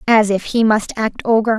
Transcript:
as if he must act ogre.